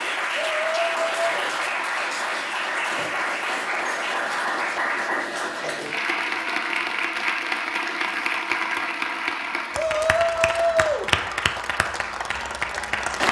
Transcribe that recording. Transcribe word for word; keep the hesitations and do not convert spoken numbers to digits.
(no speech)